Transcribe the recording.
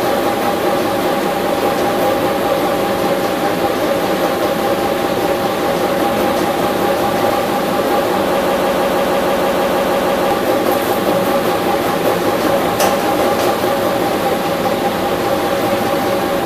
(no speech)